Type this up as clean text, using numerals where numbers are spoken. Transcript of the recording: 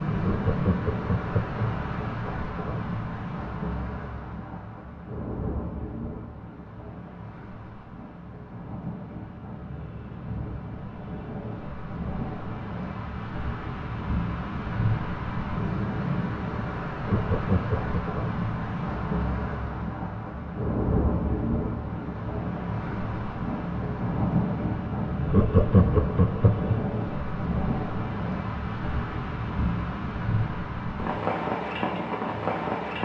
(no speech)